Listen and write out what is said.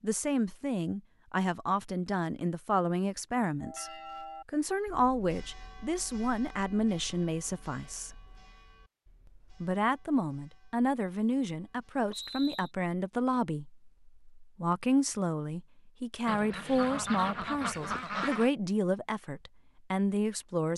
The same thing I have often done in the following experiments, concerning all which this one admonition may suffice. But at the moment, another Venusian approached from the upper end of the lobby. Walking slowly, he carried 4 small parcels with a great deal of effort, and the explorers